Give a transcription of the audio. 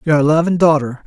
Your 11th daughter,